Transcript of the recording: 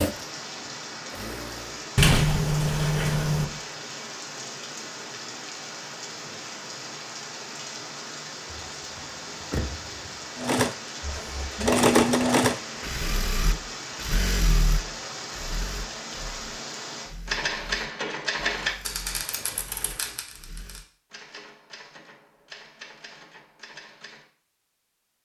(no speech)